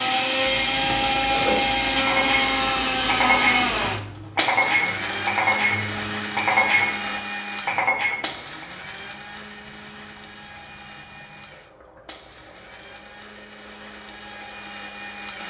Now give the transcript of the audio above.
(no speech)